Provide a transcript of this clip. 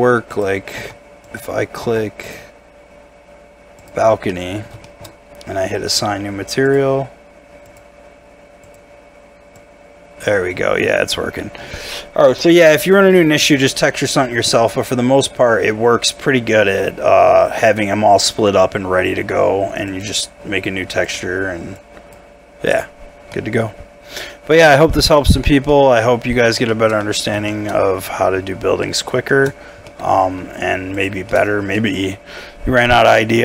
work like if I click balcony and I hit assign new material. There we go. Yeah, it's working. Alright, so yeah, if you run into an issue, just texture stunt yourself, but for the most part, it works pretty good at having them all split up and ready to go, and you just make a new texture, and yeah, good to go. But yeah, I hope this helps some people. I hope you guys get a better understanding of how to do buildings quicker, and maybe better. Maybe you ran out of ideas.